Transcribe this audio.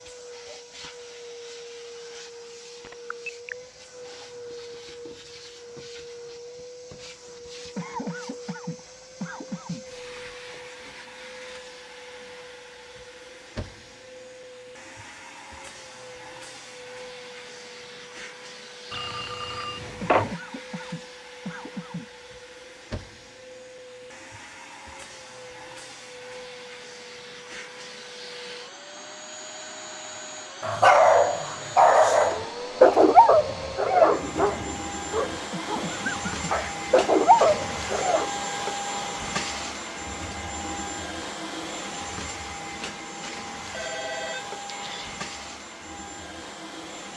(no speech)